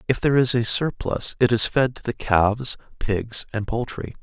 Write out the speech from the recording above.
If there is a surplus, it is fed to the calves, pigs, and poultry.